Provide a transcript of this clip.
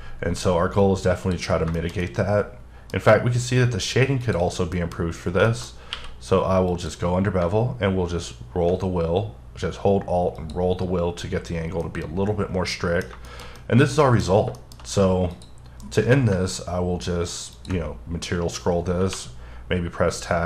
And so our goal is definitely to try to mitigate that. In fact, we can see that the shading could also be improved for this. So I will just go under bevel and we'll just roll the wheel, just hold Alt and roll the wheel to get the angle to be a little bit more strict. And this is our result. So to end this, I will just, material scroll this, maybe press tab.